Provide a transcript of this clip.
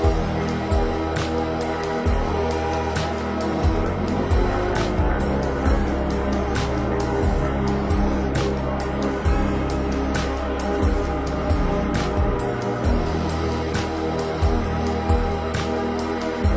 (no speech)